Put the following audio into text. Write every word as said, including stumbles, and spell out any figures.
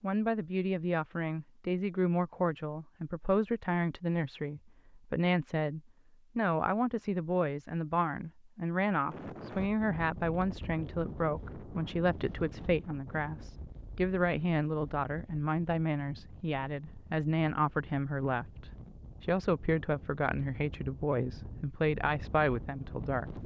Won by the beauty of the offering, Daisy grew more cordial, and proposed retiring to the nursery, but Nan said, "No, I want to see the boys and the barn," and ran off, swinging her hat by one string till it broke, when she left it to its fate on the grass. "Give the right hand, little daughter, and mind thy manners," he added, as Nan offered him her left. She also appeared to have forgotten her hatred of boys, and played I Spy with them till dark.